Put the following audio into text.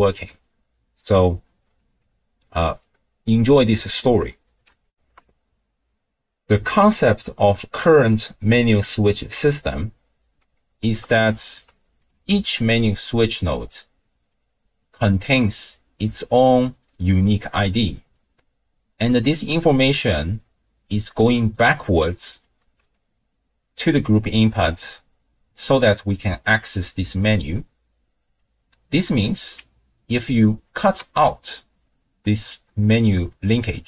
working. So enjoy this story. The concept of current manual switch system is that each manual switch node contains its own unique ID, and this information is going backwards to the group inputs so that we can access this menu. This means if you cut out this menu linkage,